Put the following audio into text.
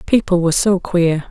People were so queer.